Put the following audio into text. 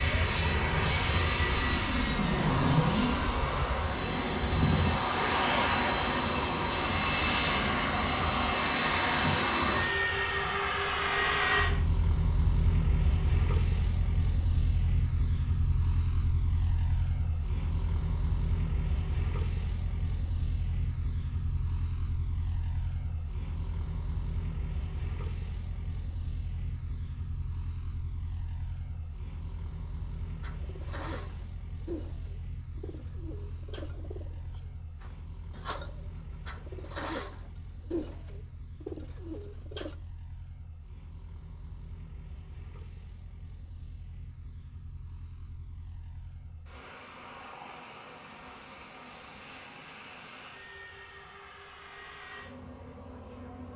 (no speech)